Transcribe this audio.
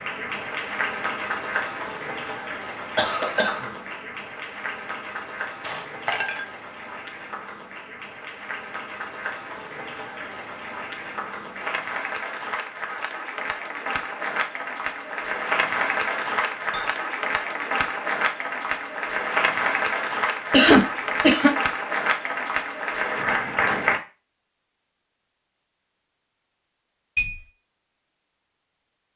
(no speech)